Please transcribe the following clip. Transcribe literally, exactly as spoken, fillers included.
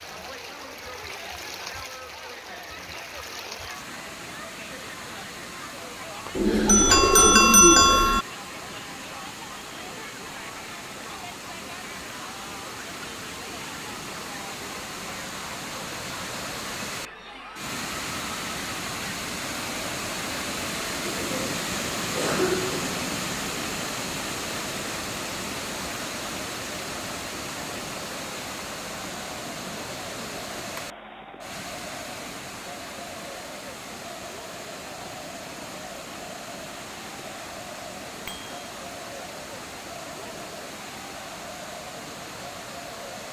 (no speech)